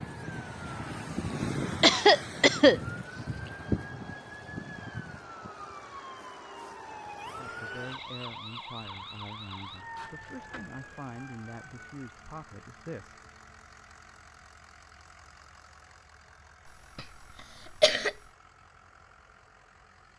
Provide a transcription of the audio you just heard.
The first thing I find in that diffused pocket is this.